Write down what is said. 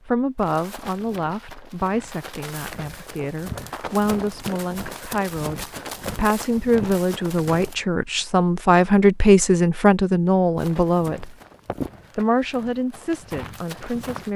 From above, on the left, bisecting that amphitheater, wound the Smolensk high road, passing through a village with a white church some 500 paces in front of the knoll and below it. The marshal had insisted on Princess